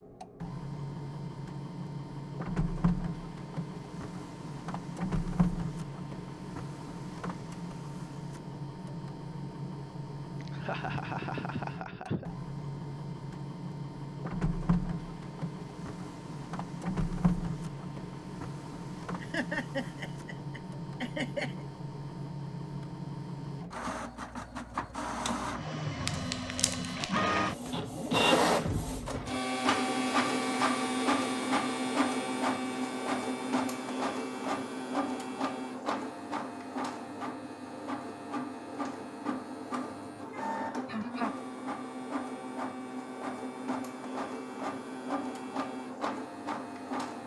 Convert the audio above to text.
(no speech)